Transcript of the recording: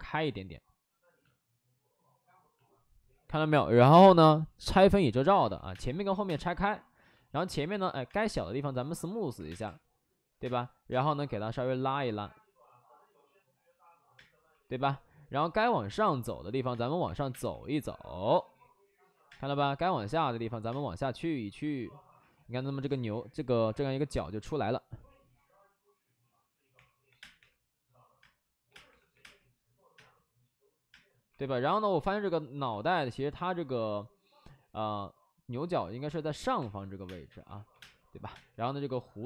开一点点，看到没有？然后呢，拆分也就绕的啊，前面跟后面拆开，然后前面呢，哎，该小的地方咱们 smooth 一下，对吧？然后呢，给它稍微拉一拉，对吧？然后该往上走的地方咱们往上走一走，看到吧？该往下的地方咱们往下去一去，你看，那么这个牛，这样一个角就出来了。对吧？然后呢，我发现这个脑袋其实它这个牛角应该是在上方这个位置啊，对吧？然后呢，这个弧